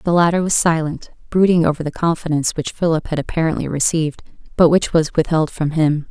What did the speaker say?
The latter was silent, brooding over the confidence which Philip had apparently received, but which was withheld from him.